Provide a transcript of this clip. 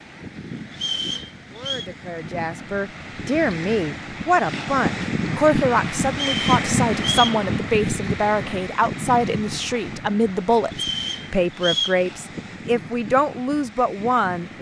Word, declared Jasper. Dear me, what a bunch. Courfeyrac suddenly caught sight of someone at the base of the barricade outside in the street amid the bullets. Paper of grapes. If we don't lose but one,